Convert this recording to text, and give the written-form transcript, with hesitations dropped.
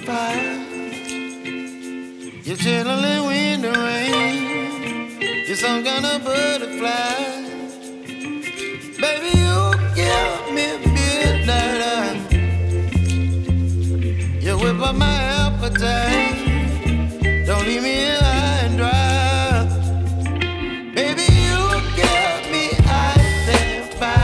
You're chilling in the rain. You're some kind of butterfly. Baby, you give me midnight. You whip up my appetite. Don't leave me here high and dry. Baby,